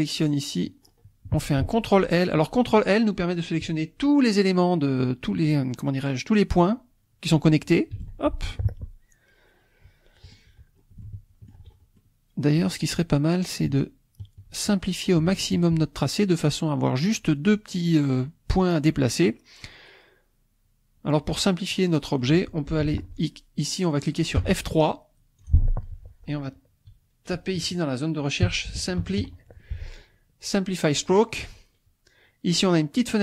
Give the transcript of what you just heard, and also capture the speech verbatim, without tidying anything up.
sélectionne ici, on fait un contrôle L. Alors contrôle L nous permet de sélectionner tous les éléments de tous les euh, comment dirais-je tous les points qui sont connectés. Hop. D'ailleurs, ce qui serait pas mal, c'est de simplifier au maximum notre tracé de façon à avoir juste deux petits euh, points à déplacer. Alors pour simplifier notre objet, on peut aller ici, on va cliquer sur F trois et on va taper ici dans la zone de recherche Simpli, Simplify Stroke. Ici on a une petite fenêtre